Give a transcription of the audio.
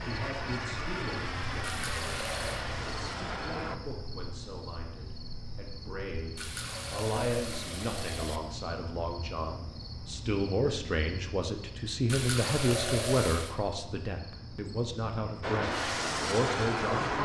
He had been stealing. Like book when so minded, and brave. A lion's nothing alongside of Long John. Still more strange was it to see him in the heaviest of weather across the deck. It was not out of breath, or till John